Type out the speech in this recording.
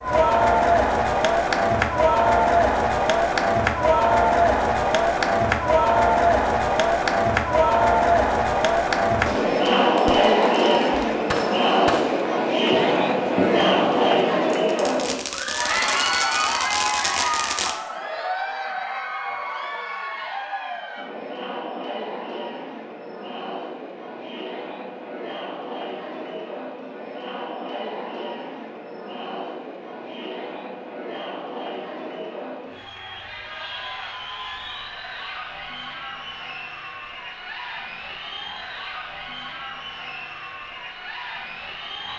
(no speech)